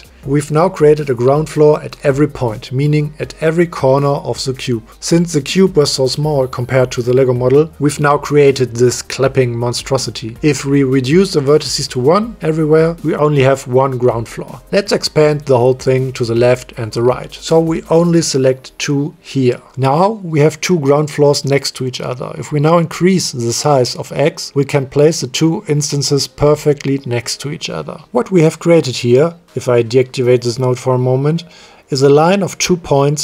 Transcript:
We've now created a ground floor at every point, meaning at every corner of the cube. Since the cube was so small compared to the Lego model, we've now created this clapping monstrosity. If we reduce the vertices to 1 everywhere, we only have 1 ground floor. Let's expand the whole thing to the left and the right. So we only select 2 here. Now we have 2 ground floors next to each other. If we now increase the size of X, we can place the 2 instances perfectly next to each other. What we have created here, if I deactivate this node for a moment, is a line of 2 points